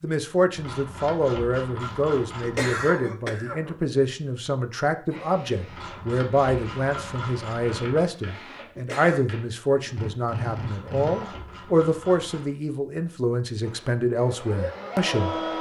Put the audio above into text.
The misfortunes that follow wherever he goes may be averted by the interposition of some attractive object, whereby the glance from his eye is arrested, and either the misfortune does not happen at all, or the force of the evil influence is expended elsewhere.